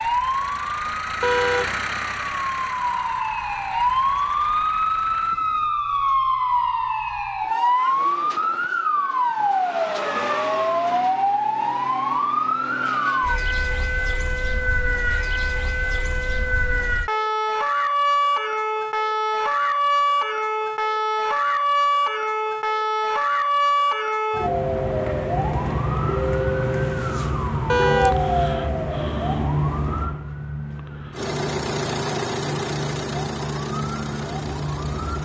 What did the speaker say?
(no speech)